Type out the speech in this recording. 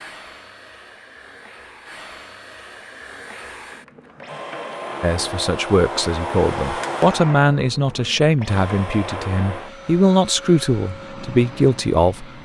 For such works as he called them. What a man is not ashamed to have imputed to him, he will not scruple to be guilty of,